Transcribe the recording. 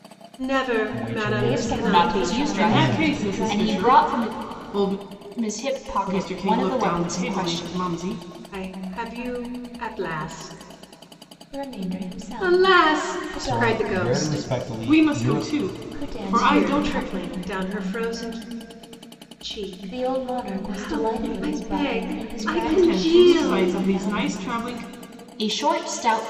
Never, madam. This cannot be used in that case. And he brought from his hip pocket one of the weapons in question. Have you, at last? The remainder himself. Alas! Cried the ghost. We must go too, for I don't trickling down her frozen cheek. The old monarch was delighted with his bride and his grandparents. Of these nice traveling. A short, stout